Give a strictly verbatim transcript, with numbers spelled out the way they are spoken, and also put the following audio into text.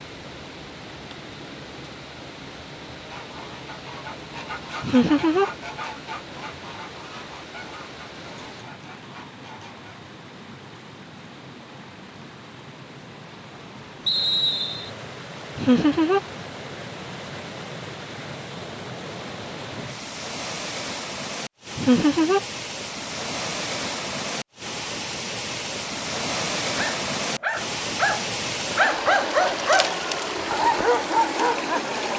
(no speech)